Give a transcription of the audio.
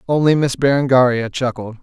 Only Miss Berengaria chuckled.